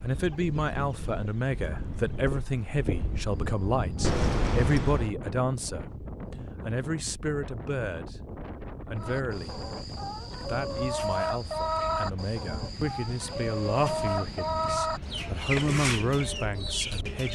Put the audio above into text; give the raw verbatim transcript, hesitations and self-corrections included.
And if it be my Alpha and Omega, that everything heavy shall become light, every body a dancer, and every spirit a bird, and verily, that is my Alpha and Omega. Wickedness be a laughing wickedness, at home among rosebanks and hedges.